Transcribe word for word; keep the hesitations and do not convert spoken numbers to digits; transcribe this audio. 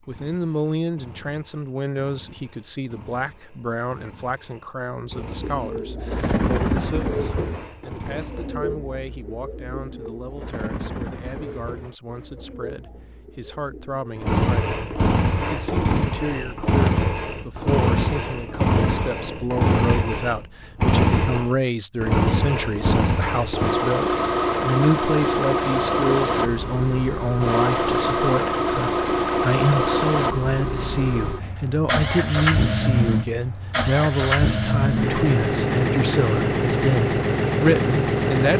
Within the mullioned and transomed windows he could see the black, brown, and flaxen crowns of the scholars holding the sills. And to pass the time away he walked down to the level terrace where the abbey gardens once had spread, his heart throbbing inside him. He could see the interior clearly, the floor sinking a couple of steps below the road without, which had become raised during the centuries since the house was built. In a new place like these schools, there is only your own life to support. I am so glad to see you, and though I didn't even see you again, now the last time between us and Drusilla is dead. Written, and that